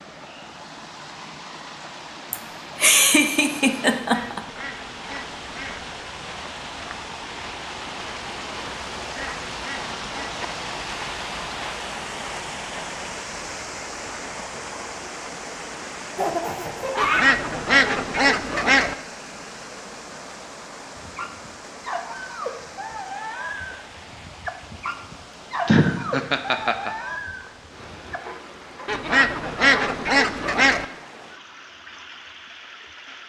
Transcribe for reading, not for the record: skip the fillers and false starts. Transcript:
(no speech)